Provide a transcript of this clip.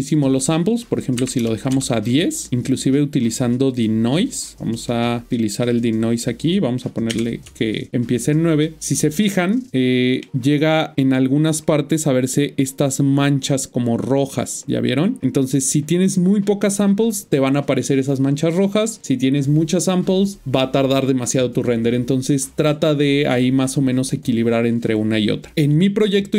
Hicimos los samples, por ejemplo, si lo dejamos a 10, inclusive utilizando denoise, vamos a utilizar el denoise aquí, vamos a ponerle que empiece en 9. Si se fijan, llega en algunas partes a verse estas manchas como rojas, ¿ya vieron? Entonces, si tienes muy pocas samples, te van a aparecer esas manchas rojas. Si tienes muchas samples, va a tardar demasiado tu render. Entonces, trata de ahí más o menos equilibrar entre una y otra. En mi proyecto